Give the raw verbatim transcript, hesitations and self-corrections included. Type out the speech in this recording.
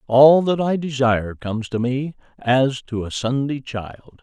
All that I desire comes to me as to a Sunday child.